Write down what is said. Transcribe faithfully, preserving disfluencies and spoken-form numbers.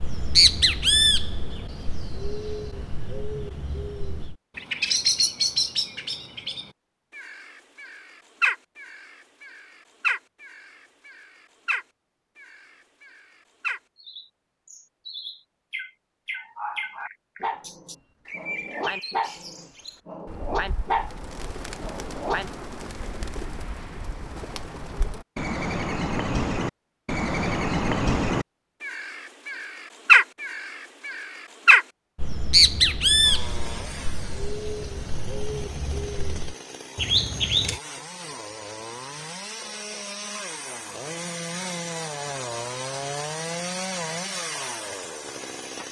(no speech)